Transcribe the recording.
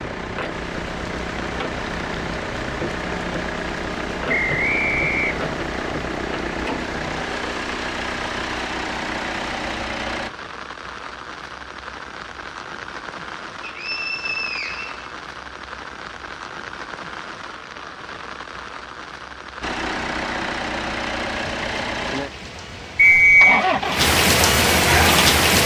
(no speech)